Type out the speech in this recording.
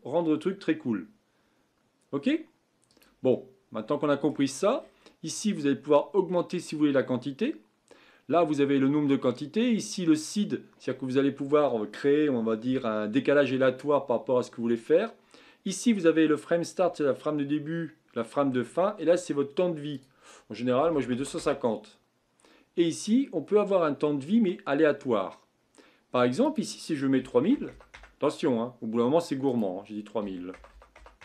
rendre le truc très cool. Ok? Bon, maintenant qu'on a compris ça, ici vous allez pouvoir augmenter si vous voulez la quantité. Là vous avez le nombre de quantités, ici le seed, c'est-à-dire que vous allez pouvoir créer, on va dire, un décalage aléatoire par rapport à ce que vous voulez faire. Ici vous avez le frame start, c'est la frame de début, la frame de fin, et là c'est votre temps de vie. En général, moi je mets 250. Et ici, on peut avoir un temps de vie, mais aléatoire. Par exemple, ici, si je mets 3000, attention, hein, au bout d'un moment, c'est gourmand, hein, j'ai dit 3000.